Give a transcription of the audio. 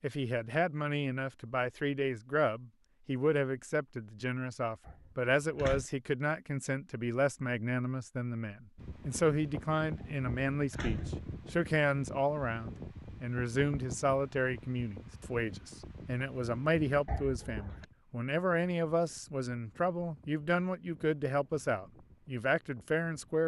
If he had had money enough to buy 3 days' grub, he would have accepted the generous offer. But as it was, he could not consent to be less magnanimous than the man. And so he declined in a manly speech, shook hands all around, and resumed his solitary communings of wages. And it was a mighty help to his family. Whenever any of us was in trouble, you've done what you could to help us out. You've acted fair and square